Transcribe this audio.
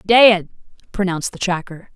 "Dead," pronounced the tracker.